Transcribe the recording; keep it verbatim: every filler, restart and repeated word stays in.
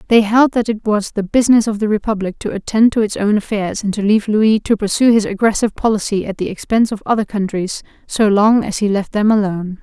They held that it was the business of the Republic to attend to its own affairs and to leave Louis to pursue his aggressive policy at the expense of other countries, so long as he left them alone.